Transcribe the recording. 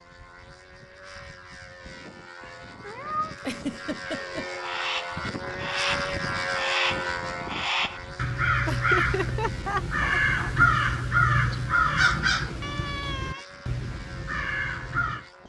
(no speech)